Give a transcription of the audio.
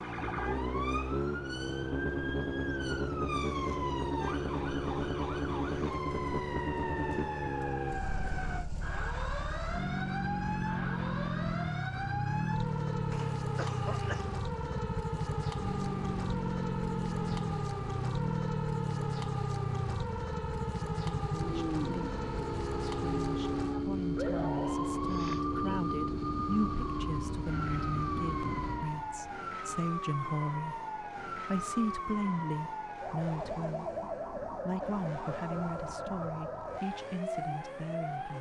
Sage and hoary, I see it plainly, know it well, like one who having read a story, each incident variantly